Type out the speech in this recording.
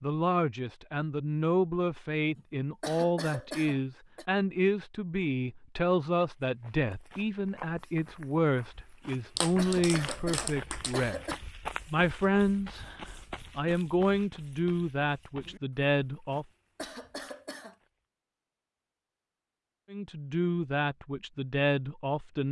the largest and the nobler faith in all that is and is to be, tells us that death, even at its worst, is only perfect rest. My friends, I am going to do that which the dead often